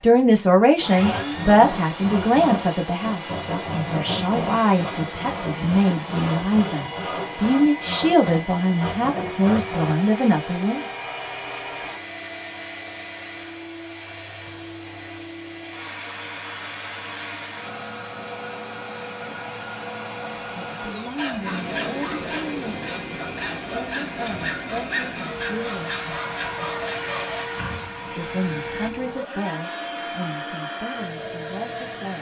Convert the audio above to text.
During this oration, Beth happened to glance up at the house, and her sharp eyes detected the maid, Eliza, being shielded behind the half-closed blind of an upper room. Singing hundreds of bells and making better to love the play.